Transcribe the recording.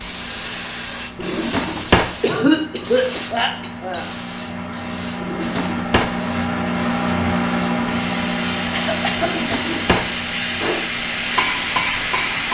(no speech)